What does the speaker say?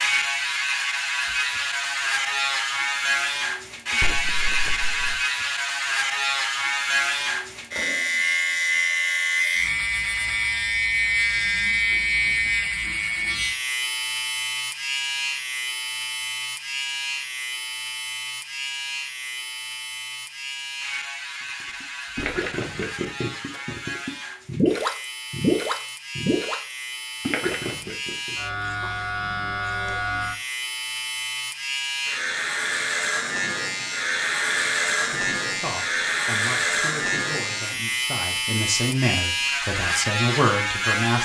In the same manner, without saying a word to her master.